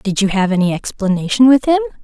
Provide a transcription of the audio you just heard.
Did you have any explanation with him?